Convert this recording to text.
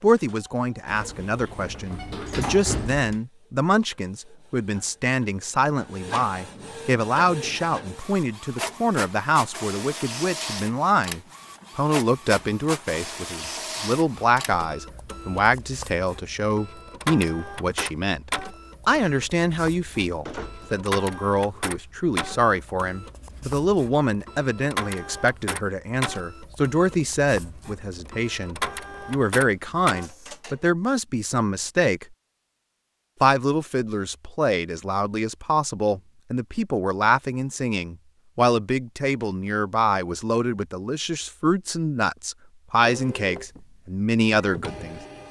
Dorothy was going to ask another question, but just then, the Munchkins, who had been standing silently by, gave a loud shout and pointed to the corner of the house where the Wicked Witch had been lying. Toto looked up into her face with his little black eyes and wagged his tail to show he knew what she meant. "I understand how you feel," said the little girl, who was truly sorry for him. But the little woman evidently expected her to answer, so Dorothy said, with hesitation, "You are very kind, but there must be some mistake." 5 little fiddlers played as loudly as possible, and the people were laughing and singing, while a big table nearby was loaded with delicious fruits and nuts, pies and cakes, and many other good things.